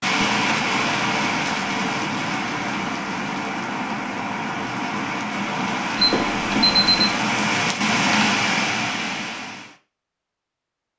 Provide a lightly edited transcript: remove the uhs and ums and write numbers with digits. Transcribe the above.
(no speech)